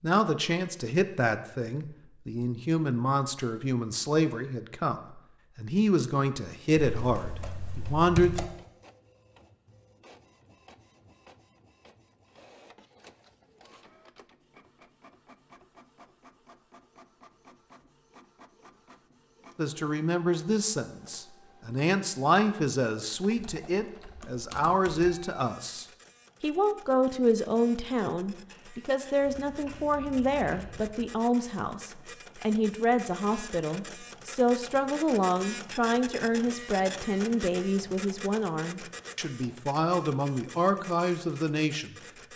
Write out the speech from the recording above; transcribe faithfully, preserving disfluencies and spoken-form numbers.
Now the chance to hit that thing, the inhuman monster of human slavery, had come, and he was going to hit it hard. He wandered... Lister remembers this sentence: an ant's life is as sweet to it as ours is to us. He won't go to his own town because there is nothing for him there but the almshouse, and he dreads a hospital, still struggles along, trying to earn his bread tending babies with his one arm. Should be filed among the archives of the nation